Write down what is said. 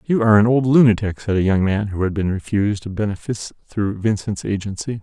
"You are an old lunatic," said a young man who had been refused a benefice through Vincent's agency.